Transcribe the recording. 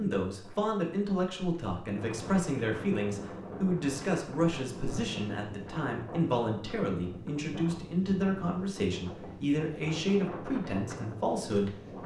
Those fond of intellectual talk and of expressing their feelings, who discussed Russia's position at the time, involuntarily introduced into their conversation either a shade of pretense and falsehood,